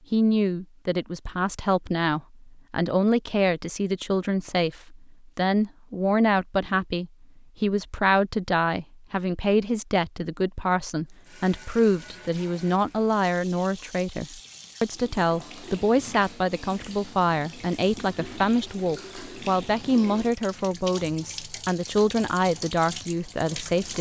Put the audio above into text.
He knew that it was past help now, and only cared to see the children safe. Then, worn out but happy, he was proud to die, having paid his debt to the good parson, and proved that he was not a liar nor a traitor. Words to tell, the boys sat by the comfortable fire and ate like a famished wolf, while Becky muttered her forebodings, and the children eyed the dark youth at a safe distance.